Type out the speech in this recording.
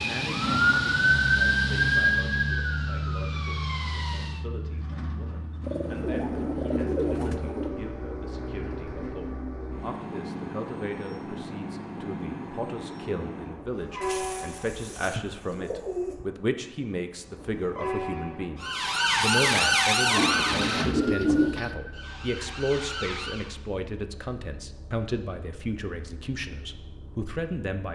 And then he has the liberty to give her the security of home. After this, the cultivator proceeds to the potter's kiln in the village and fetches ashes from it, with which he makes the figure of a human being. The nomad ever moved to tend his tents and cattle. He explored space and exploited its contents, counted by their future executioners, who threatened them by